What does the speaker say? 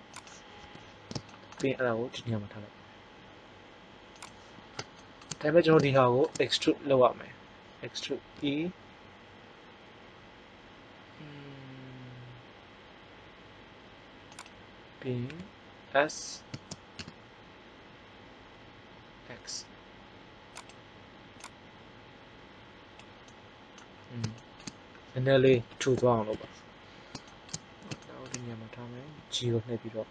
ပြီးအဲ့ဒါကိုဒီနေရာမှာထားလိုက်ဒါပေမဲ့ကျွန်တော်ဒီဟာကို extrude လုပ်ရမယ် extrude e b s xနည်းနည်းလေးထူသွားအောင်လုပ်ပါဒါကိုဒီနေရာမှာထားမယ် g ကိုနှိပ်ပြီးတော့